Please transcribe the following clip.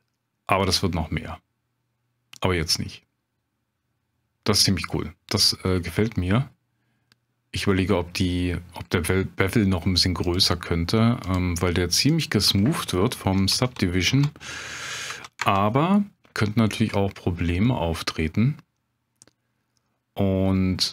Aber das wird noch mehr. Aber jetzt nicht. Das ist ziemlich cool. Das gefällt mir. Ich überlege, ob der Bevel noch ein bisschen größer könnte, weil der ziemlich gesmoothed wird vom Subdivision. Aber könnten natürlich auch Probleme auftreten. Und